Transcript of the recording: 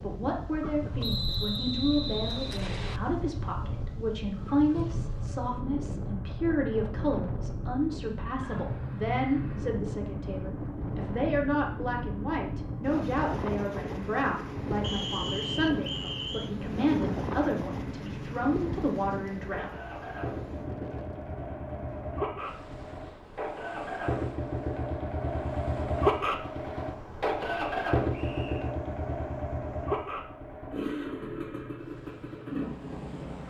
But what were their feelings when he drew a bale of red out of his pocket, which in fineness, softness, and purity of color was unsurpassable? "Then," said the second tailor, "if they are not black and white, no doubt they are red and brown, like my father's Sunday coat." But he commanded the other one to be thrown into the water and drowned.